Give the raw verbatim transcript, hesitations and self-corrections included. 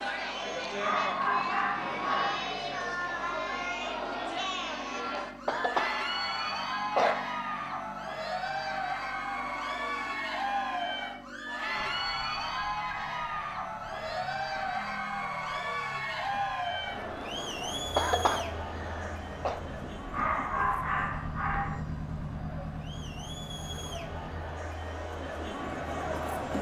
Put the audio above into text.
(no speech)